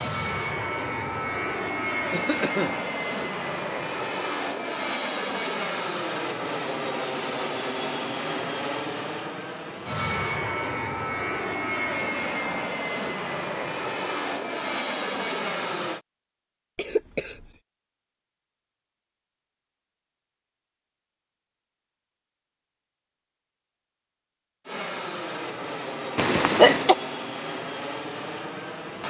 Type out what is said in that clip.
(no speech)